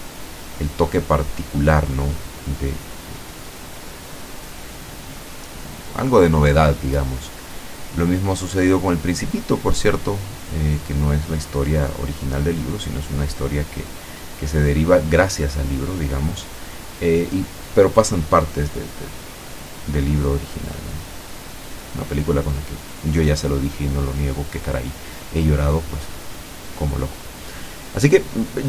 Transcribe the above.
el toque particular, ¿no? De algo de novedad, digamos. Lo mismo ha sucedido con El Principito, por cierto, que no es la historia original del libro, sino es una historia que se deriva gracias al libro, digamos, pero pasan partes del libro original, ¿no? Una película con la que yo ya se lo dije y no lo niego, que caray, he llorado pues como loco. Así que